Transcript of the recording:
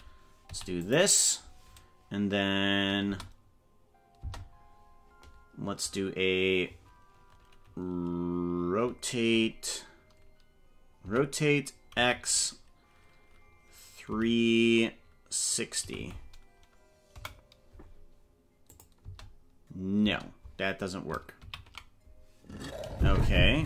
Let's do this. And then let's do a rotate X 360. No, that doesn't work. Okay.